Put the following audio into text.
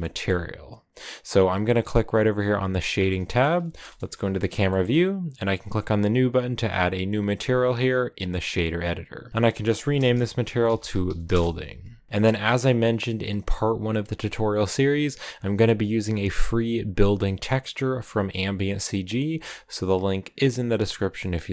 material. So I'm going to click right over here on the shading tab. Let's go into the camera view, and I can click on the new button to add a new material here in the shader editor. And I can just rename this material to building. And then, as I mentioned in part 1 of the tutorial series, I'm going to be using a free building texture from Ambient CG. So the link is in the description if you